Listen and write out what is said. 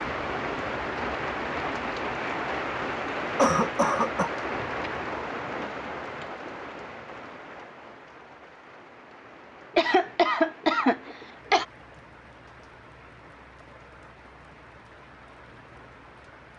(no speech)